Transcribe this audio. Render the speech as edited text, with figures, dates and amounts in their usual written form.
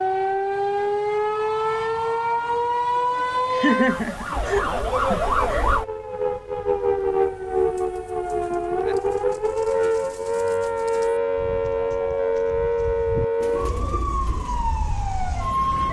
(no speech)